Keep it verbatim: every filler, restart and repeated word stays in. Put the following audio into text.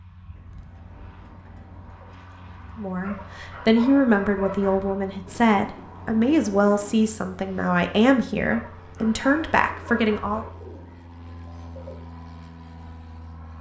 more. Then he remembered what the old woman had said. I may as well see something now I am here, and turned back, forgetting all